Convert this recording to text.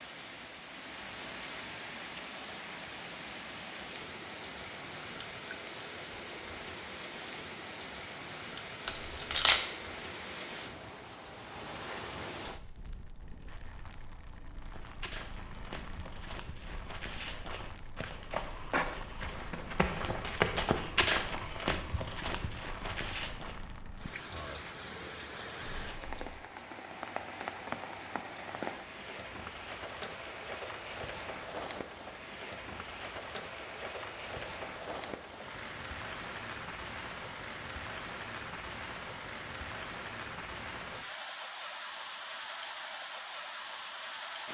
(no speech)